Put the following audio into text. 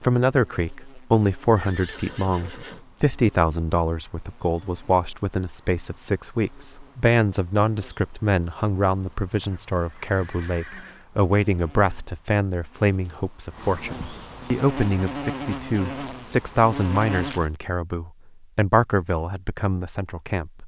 From another creek, only 400 feet long, $50,000 worth of gold was washed within a space of 6 weeks. Bands of nondescript men hung round the provision store of Caribou Lake, awaiting a breath to fan their flaming hopes of fortune. The opening of '62, 6,000 miners were in Caribou, and Barkerville had become the central camp.